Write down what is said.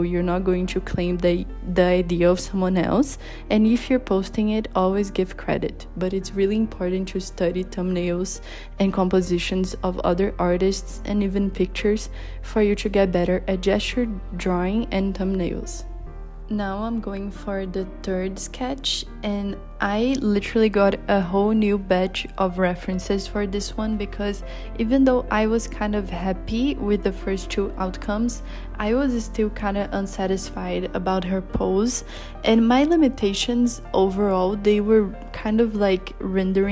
You're not going to claim the idea of someone else, and if you're posting it, always give credit. But it's really important to study thumbnails and compositions of other artists and even pictures for you to get better at gesture drawing and thumbnails. Now I'm going for the third sketch, and I literally got a whole new batch of references for this one, because even though I was kind of happy with the first two outcomes, I was still kind of unsatisfied about her pose, and my limitations overall, they were kind of like rendering